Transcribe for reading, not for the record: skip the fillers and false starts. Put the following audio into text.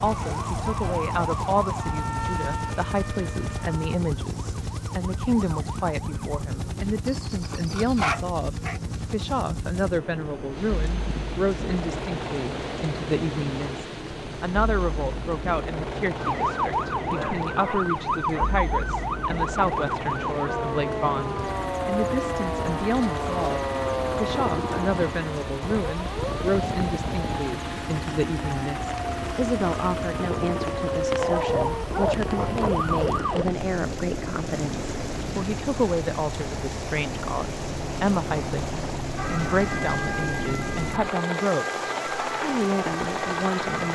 Also, he took away out of all the cities of Judah the high places and the images, and the kingdom was quiet before him. In the distance and beyond the Zob, Kishoth, another venerable ruin, rose indistinctly into the evening mist. Another revolt broke out in the Kirti district, between the upper reaches of the Tigris and the southwestern shores of Lake Van. In the distance and beyond the Zob, Kishoth, another venerable ruin, rose indistinctly into the evening mist. Isabel offered no answer to this assertion, which her companion made with an air of great confidence. For he took away the altars of the strange gods, and the high places, and brake down the images, and cut down the groves. Henrietta might be wanting